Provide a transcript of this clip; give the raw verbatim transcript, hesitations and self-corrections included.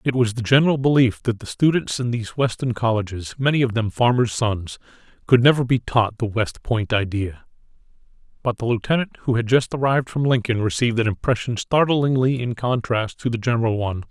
It was the general belief that the students in these Western colleges, many of them farmers' sons, could never be taught the West Point idea. But the lieutenant who had just arrived from Lincoln received an impression startlingly in contrast to the general one.